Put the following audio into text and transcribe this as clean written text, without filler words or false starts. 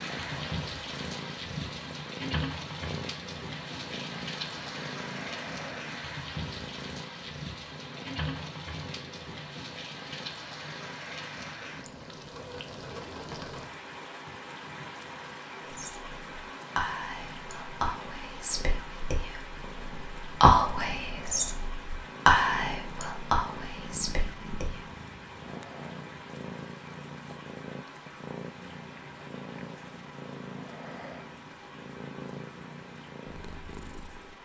I will always be with you. Always. I will always be with you.